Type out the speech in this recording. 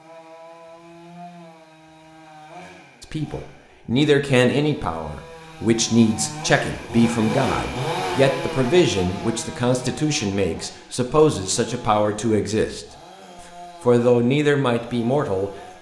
people. Neither can any power which needs checking be from God. Yet the provision which the Constitution makes supposes such a power to exist. For though neither might be mortal,